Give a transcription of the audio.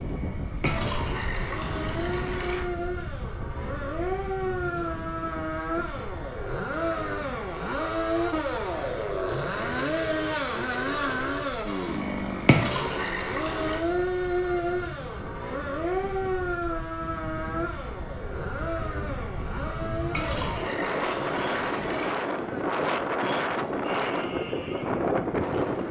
(no speech)